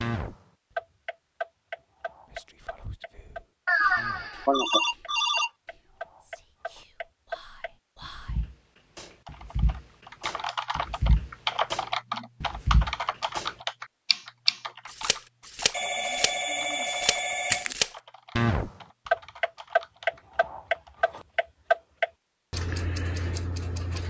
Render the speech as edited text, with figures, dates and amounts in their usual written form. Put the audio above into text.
Mystery follows the food. CQY.